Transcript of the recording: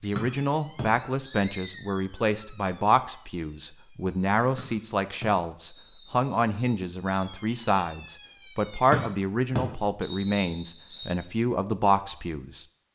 The original backless benches were replaced by box pews with narrow seats like shelves, hung on hinges around 3 sides, but part of the original pulpit remains and a few of the box pews.